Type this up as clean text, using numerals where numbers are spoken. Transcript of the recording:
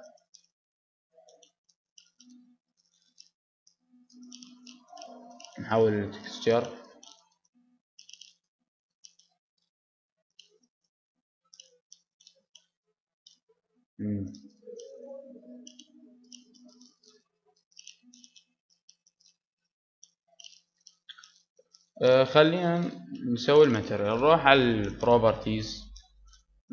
نحول التكستشر خلينا نسوي الماتيريال. نروح على البروبرتيز